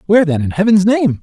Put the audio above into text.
Where then, in heaven's name?